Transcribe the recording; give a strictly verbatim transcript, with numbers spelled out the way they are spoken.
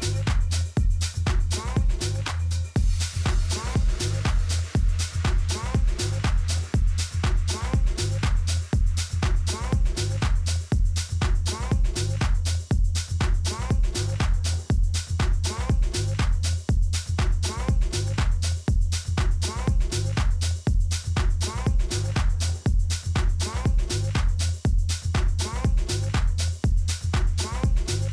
(no speech)